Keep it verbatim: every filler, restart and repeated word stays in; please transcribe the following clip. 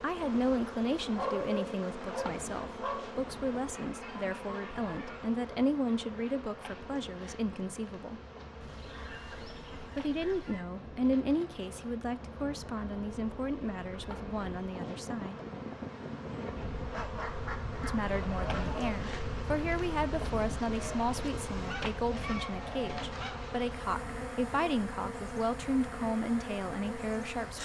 I had no inclination to do anything with books myself. Books were lessons, therefore repellent, and that anyone should read a book for pleasure was inconceivable. But he didn't know, and in any case he would like to correspond on these important matters with one on the other side. It mattered more than the air, for here we had before us not a small sweet singer, a goldfinch in a cage, but a cock, a fighting cock with well-trimmed comb and tail and a pair of sharp